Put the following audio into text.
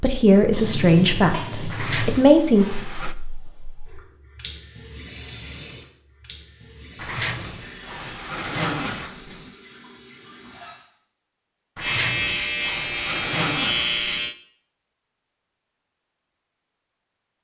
But here is a strange fact. It may seem...